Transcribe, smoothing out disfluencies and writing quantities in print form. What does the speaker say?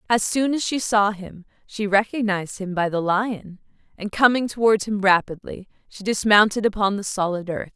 As soon as she saw him, she recognized him by the lion, and coming towards him rapidly, she dismounted upon the solid earth.